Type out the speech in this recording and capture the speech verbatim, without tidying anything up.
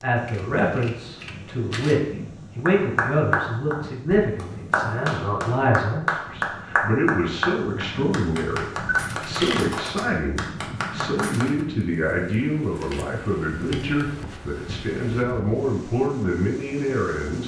after reference to wit. He winked at the others and looked significantly at Sam and Aunt Liza. But it was so extraordinary, so exciting, so new to the ideal of a life of adventure that it stands out more important than many in Airens.